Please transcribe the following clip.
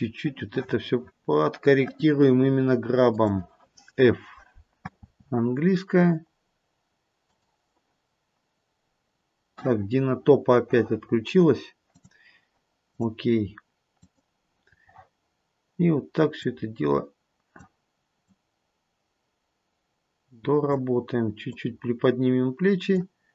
чуть-чуть вот это все подкорректируем именно грабом. F английская. Так, динотопа опять отключилась. Окей. И вот так все это дело доработаем. Чуть-чуть приподнимем плечи.